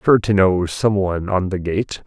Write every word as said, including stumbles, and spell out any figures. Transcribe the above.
her to know someone on the gate.